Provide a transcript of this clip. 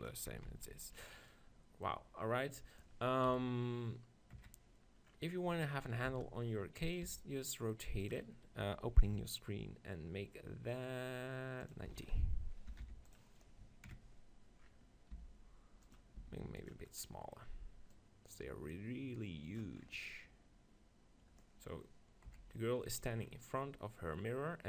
the same as this. Wow. All right. If you want to have a handle on your case, just rotate it, opening your screen, and make that 90. Maybe a bit smaller, because they are really huge. So the girl is standing in front of her mirror